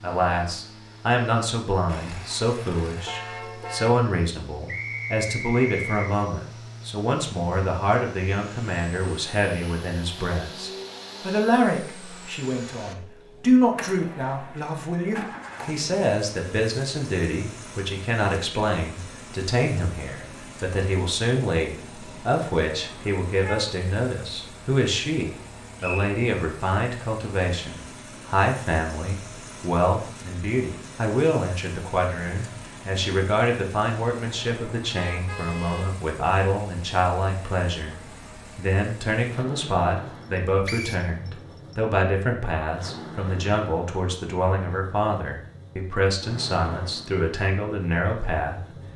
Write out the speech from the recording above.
Alas, I am not so blind, so foolish, so unreasonable, as to believe it for a moment. So once more the heart of the young commander was heavy within his breast. "But Alaric," she went on, "do not droop now, love, will you?" He says that business and duty, which he cannot explain, detain him here, but that he will soon leave, of which he will give us due notice. Who is she? A lady of refined cultivation, high family, wealth, and beauty. "I will," answered the quadroon, as she regarded the fine workmanship of the chain for a moment with idle and childlike pleasure. Then, turning from the spot, they both returned, though by different paths, from the jungle towards the dwelling of her father, who pressed in silence through a tangled and narrow path